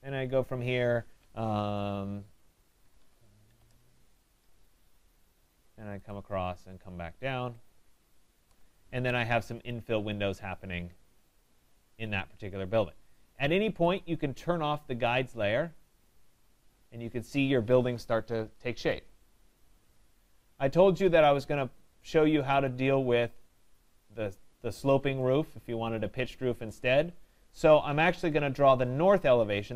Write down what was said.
And I go from here, and I come across and come back down. And then I have some infill windows happening in that particular building. At any point, you can turn off the guides layer, and you can see your building start to take shape. I told you that I was going to show you how to deal with the sloping roof if you wanted a pitched roof instead. So I'm actually going to draw the north elevation.